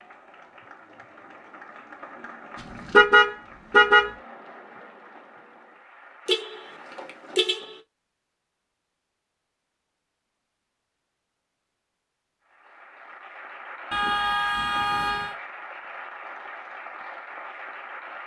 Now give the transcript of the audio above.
(no speech)